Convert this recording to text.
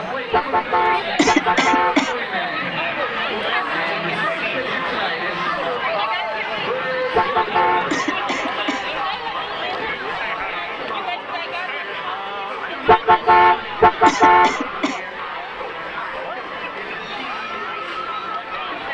(no speech)